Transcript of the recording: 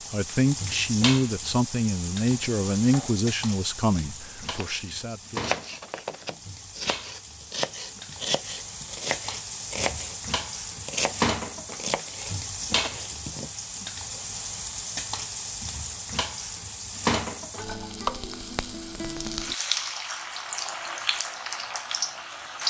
I think she knew that something in the nature of an inquisition was coming, for she sat down.